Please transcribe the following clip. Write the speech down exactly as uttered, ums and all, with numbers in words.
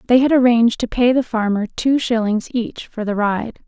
They had arranged to pay the farmer two shillings each for the ride.